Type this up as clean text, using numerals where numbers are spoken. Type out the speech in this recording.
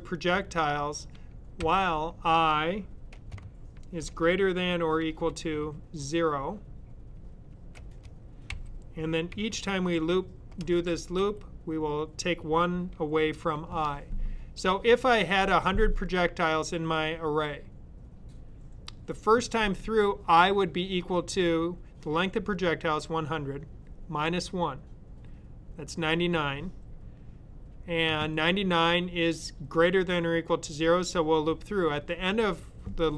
projectiles while I is greater than or equal to 0. And then each time we do this loop, we will take one away from I. So if I had 100 projectiles in my array, the first time through, I would be equal to the length of projectiles, 100, minus 1. That's 99. And 99 is greater than or equal to 0, so we'll loop through. At the end of the